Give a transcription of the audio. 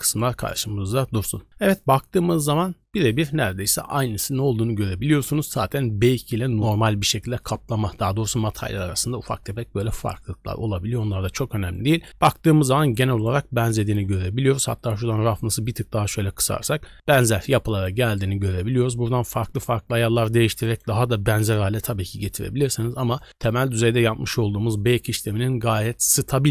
kısımlar karşımızda dursun. Evet, baktığımız zaman birebir neredeyse aynısının olduğunu görebiliyorsunuz. Zaten B2 ile normal bir şekilde kaplama, daha doğrusu materyal arasında ufak tefek böyle farklılıklar olabiliyor. Onlar da çok önemli değil. Baktığımız zaman genel olarak benzediğini görebiliyoruz. Hatta şuradan roughness'ı bir tık daha şöyle kısarsak benzer yapılara geldiğini görebiliyoruz. Buradan farklı ayarlar değiştirerek daha da benzer hale tabii ki getirebilirsiniz ama temel düzeyde yapmış olduğumuz B2 işleminin gayet stabil